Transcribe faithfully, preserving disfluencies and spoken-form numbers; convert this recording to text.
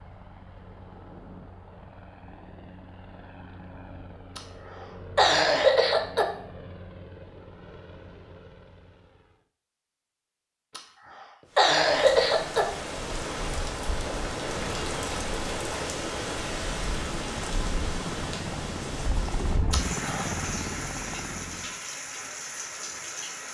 (no speech)